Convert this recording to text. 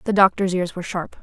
The doctor's ears were sharp.